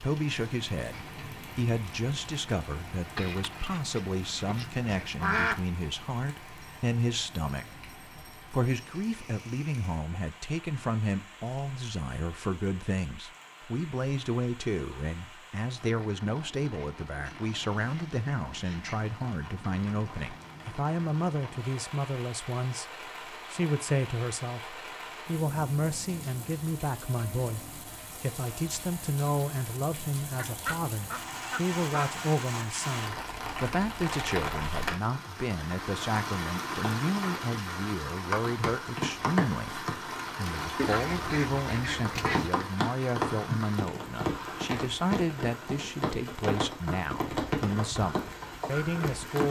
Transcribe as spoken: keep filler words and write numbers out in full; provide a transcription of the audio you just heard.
Toby shook his head. He had just discovered that there was possibly some connection between his heart and his stomach, for his grief at leaving home had taken from him all desire for good things. We blazed away too, and as there was no stable at the back, we surrounded the house and tried hard to find an opening. If I am a mother to these motherless ones, she would say to herself, He will have mercy and give me back my boy. If I teach them to know and love him as a father, he will watch over my son. The fact that the children had not been at the sacrament for nearly a year worried her extremely. And with the full approval and sympathy of Marya Filimonovna, she decided that this should take place now, in the summer. Raiding the school